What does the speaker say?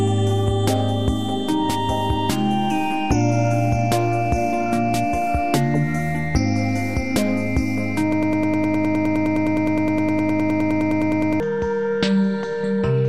(no speech)